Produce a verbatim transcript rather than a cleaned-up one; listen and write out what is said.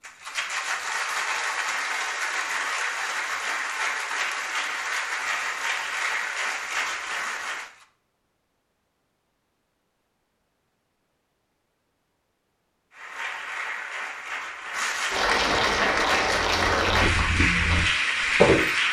(no speech)